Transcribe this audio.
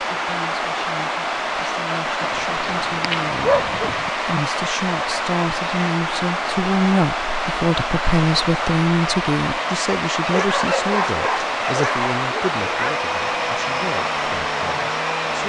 Mr. Shark started the motor to warm up before the propellers were thrown into gear. He said we should never see Snowdrop, as if we were not good enough for everything, and she will.